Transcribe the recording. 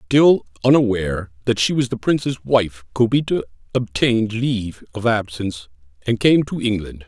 Still unaware that she was the prince's wife, Kobita obtained leave of absence and came to England.